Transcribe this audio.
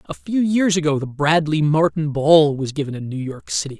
A few years ago, the Bradley Martin Ball was given in New York City.